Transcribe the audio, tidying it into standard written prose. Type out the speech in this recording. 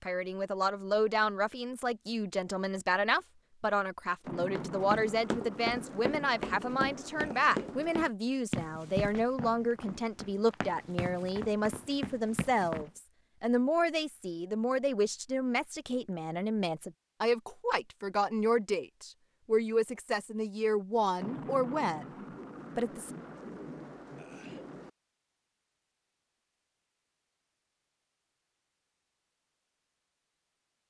Pirating with a lot of low-down ruffians like you, gentlemen, is bad enough. But on a craft loaded to the water's edge with advanced women, I've half a mind to turn back. Women have views now. They are no longer content to be looked at merely. They must see for themselves. And the more they see, the more they wish to domesticate man and emancipate. I have quite forgotten your date. Were you a success in the year 1 or when? But at the